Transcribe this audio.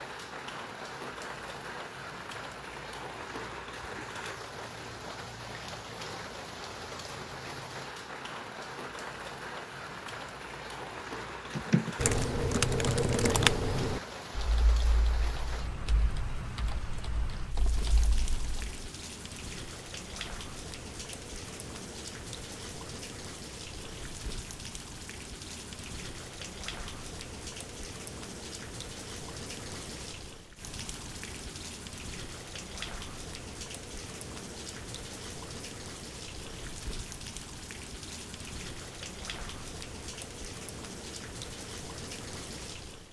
(no speech)